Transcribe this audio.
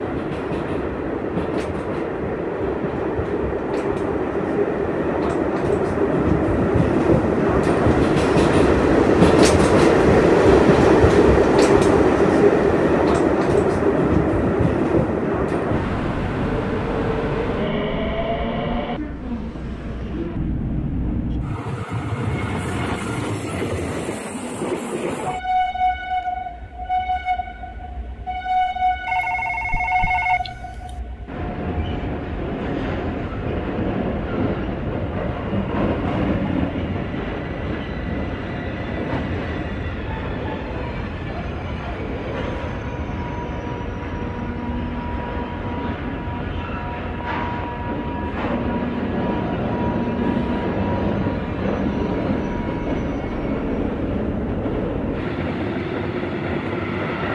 (no speech)